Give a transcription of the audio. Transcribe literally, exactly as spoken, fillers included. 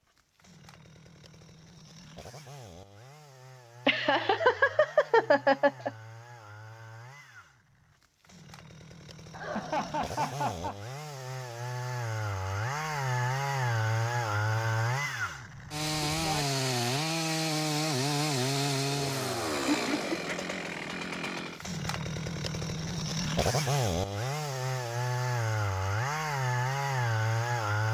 (no speech)